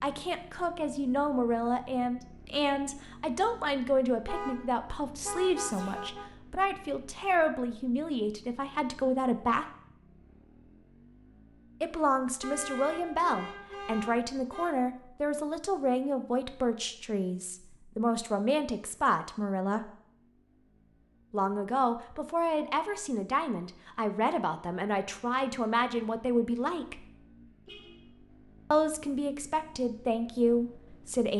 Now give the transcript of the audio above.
I can't cook, as you know, Marilla, and I don't mind going to a picnic without puffed sleeves so much, but I'd feel terribly humiliated if I had to go without a bath. It belongs to Mr. William Bell, and right in the corner there is a little ring of white birch trees. The most romantic spot, Marilla. Long ago, before I had ever seen a diamond, I read about them and I tried to imagine what they would be like. Those can be expected, thank you, said Amy.